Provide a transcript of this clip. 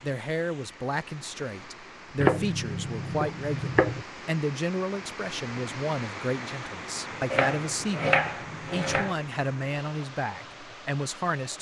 Their hair was black and straight, their features were quite regular, and their general expression was one of great gentleness, like that of a seagull. Each one had a man on his back, and was harnessed